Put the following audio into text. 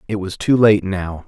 It was too late now.